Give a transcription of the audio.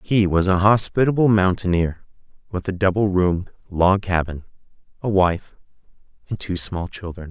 He was a hospitable mountaineer with a double-roomed log cabin, a wife, and 2 small children.